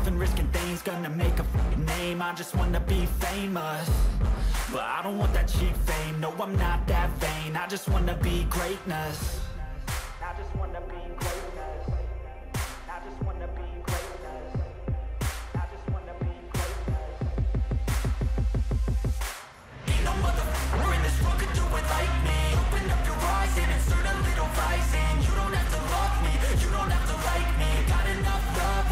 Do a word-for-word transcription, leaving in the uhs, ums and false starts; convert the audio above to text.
and risking things, gonna make a f***ing name. I just wanna be famous, but I don't want that cheap fame. No, I'm not that vain, I just wanna be greatness. I just wanna be greatness. I just wanna be greatness. I just wanna be greatness. Ain't no motherfucker in this world could do it like me. Open up your eyes and insert a little rising. You don't have to love me, you don't have to like me. Got enough love